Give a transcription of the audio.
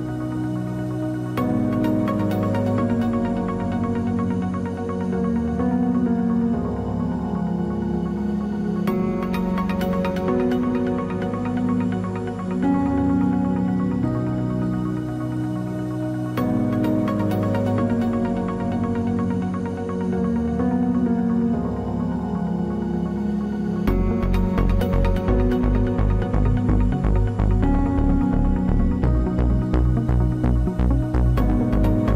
(no speech)